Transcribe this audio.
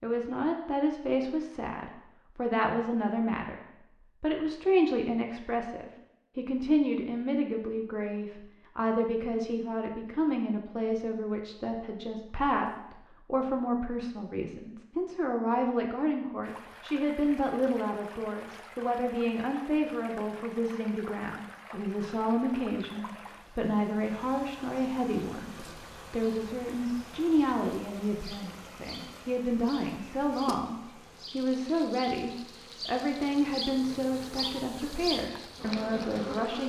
It was not that his face was sad, for that was another matter, but it was strangely inexpressive. He continued immitigably grave, either because he thought it becoming in a place over which death had just passed, or for more personal reasons. Since her arrival at Gardencourt, she had been but little out of doors, the weather being unfavorable for visiting the ground. It was a solemn occasion, but neither a harsh nor a heavy one. There was a certain geniality in the appearance of things. He had been dying so long. He was so ready. Everything had been so expected and prepared. The nerves was rushing